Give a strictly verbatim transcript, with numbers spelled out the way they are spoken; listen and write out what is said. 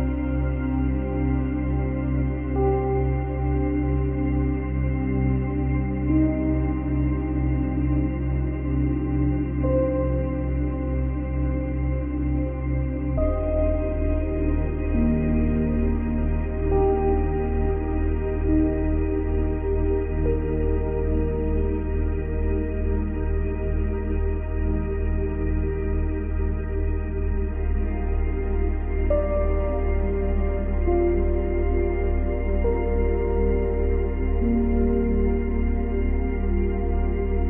(no speech)